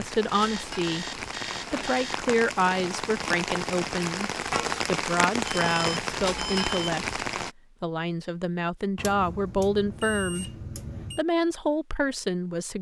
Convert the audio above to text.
trusted honesty. The bright, clear eyes were frank and open. The broad brow spelt intellect. The lines of the mouth and jaw were bold and firm. The man's whole person was